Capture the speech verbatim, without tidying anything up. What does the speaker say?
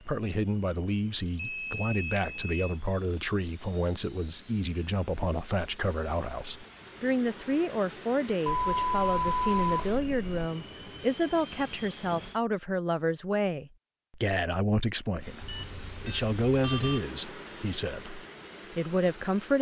Partly hidden by the leaves, he glided back to the other part of the tree from whence it was easy to jump upon a thatch-covered outhouse. During the three or four days which followed the scene in the billiard room, Isabel kept herself out of her lover's way. "Gad, I won't explain. It shall go as it is," he said. It would have comforted